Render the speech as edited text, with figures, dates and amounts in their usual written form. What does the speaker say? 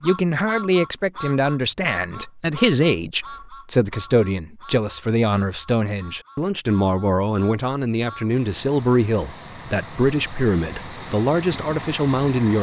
You can hardly expect him to understand, at his age," said the custodian, jealous for the honor of Stonehenge. He lunched in Marlborough and went on in the afternoon to Silbury Hill, that British pyramid, the largest artificial mound in Europe.